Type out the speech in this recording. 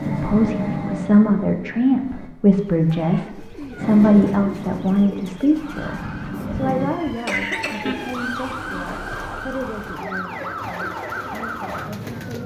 Supposing it was some other tramp, whispered Jess. Somebody else that wanted to sleep here. So I let her know I could pay just for it, but it isn't very good.